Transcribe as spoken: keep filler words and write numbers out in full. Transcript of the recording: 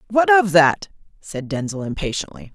"What of that?" said Denzil impatiently.